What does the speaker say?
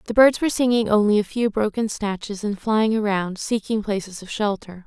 The birds were singing only a few broken snatches and flying around, seeking places of shelter.